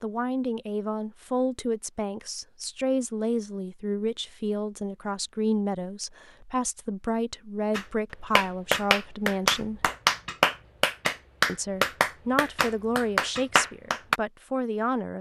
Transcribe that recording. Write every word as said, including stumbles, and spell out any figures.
The winding Avon, full to its banks, strays lazily through rich fields and across green meadows, past the bright red brick pile of Charlcote Mansion. Not for the glory of Shakespeare, but for the honor of